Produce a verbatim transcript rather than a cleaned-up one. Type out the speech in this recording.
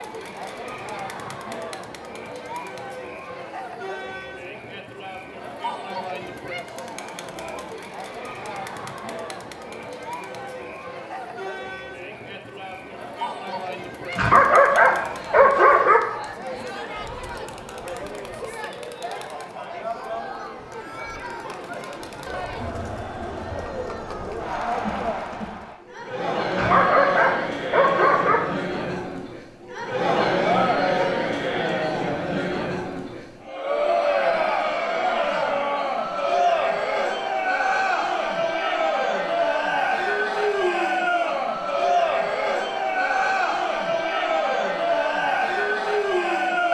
(no speech)